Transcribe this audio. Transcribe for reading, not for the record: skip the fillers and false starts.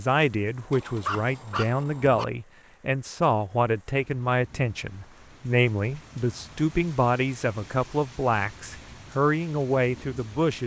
as I did, which was right down the gully, and saw what had taken my attention, namely, the stooping bodies of a couple of blacks hurrying away through the bushes